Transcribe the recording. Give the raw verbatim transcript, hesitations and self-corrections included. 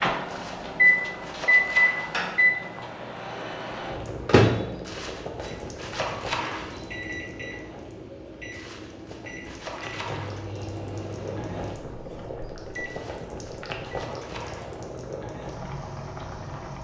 (no speech)